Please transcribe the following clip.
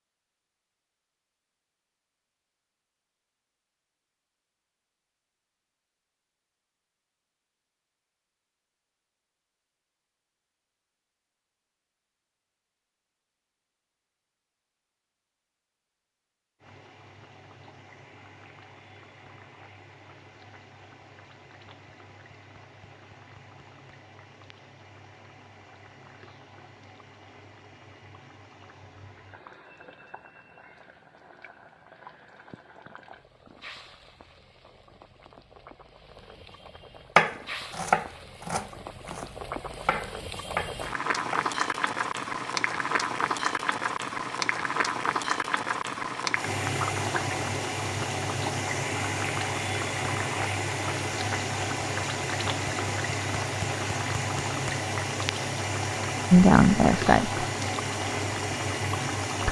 Down there, guys.